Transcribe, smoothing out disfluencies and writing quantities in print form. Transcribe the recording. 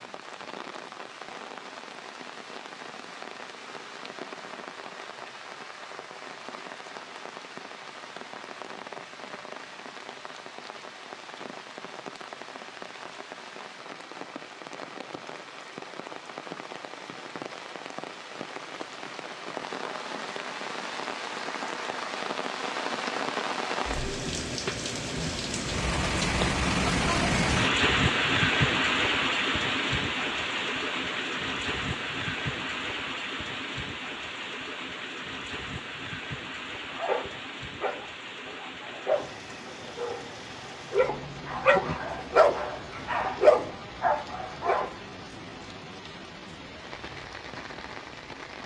(no speech)